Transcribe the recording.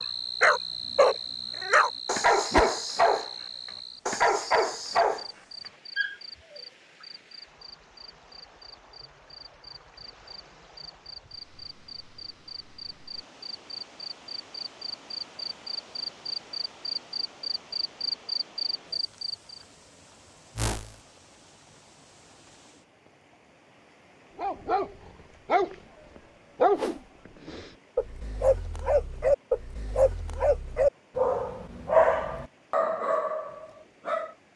(no speech)